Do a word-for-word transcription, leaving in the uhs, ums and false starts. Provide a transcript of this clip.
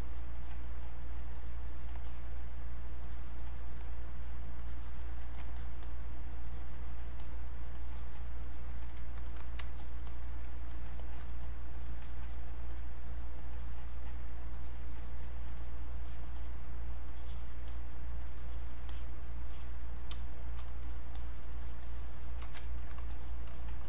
(no speech)